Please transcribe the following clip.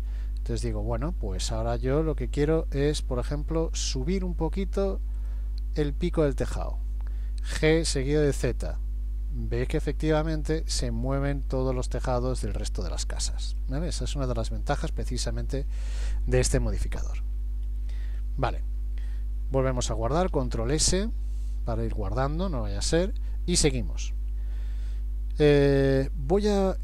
Entonces digo, bueno, pues ahora yo lo que quiero es, por ejemplo, subir un poquito el pico del tejado. G seguido de Z. Veis que efectivamente se mueven todos los tejados del resto de las casas, ¿vale? Esa es una de las ventajas precisamente de este modificador. Vale, volvemos a guardar, control S para ir guardando, no vaya a ser, y seguimos. Voy a